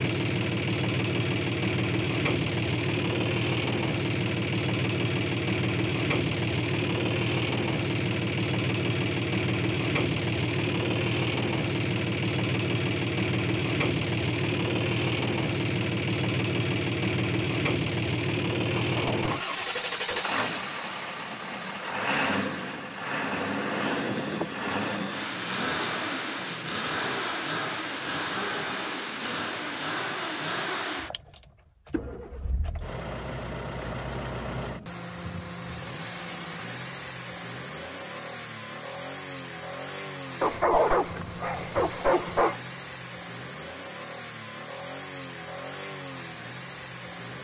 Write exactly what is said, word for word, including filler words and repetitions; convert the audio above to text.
(no speech)